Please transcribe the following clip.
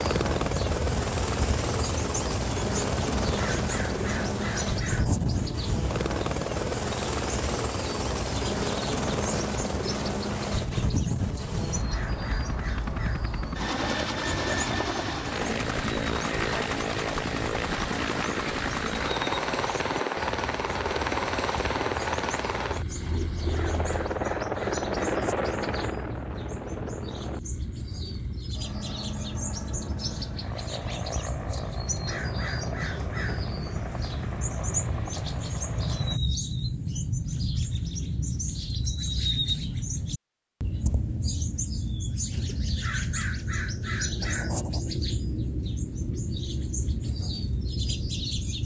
(no speech)